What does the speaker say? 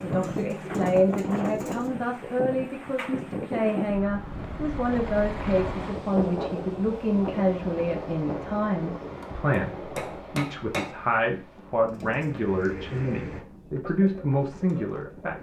The doctor explained that he had come thus early because Mr. Clayhanger was one of those cases upon which he could look in casually at any time. Plant, each with its high quadrangular chimney, they produced a most singular effect.